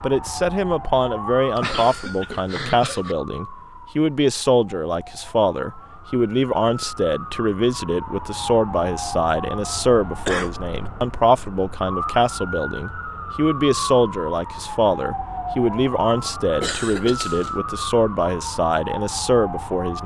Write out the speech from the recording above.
but it set him upon a very unprofitable kind of castle building. He would be a soldier like his father. He would leave Arnstead to revisit it with the sword by his side and a Sir before his name. Unprofitable kind of castle building. He would be a soldier like his father. He would leave Arnstead to revisit it with the sword by his side and a Sir before his name.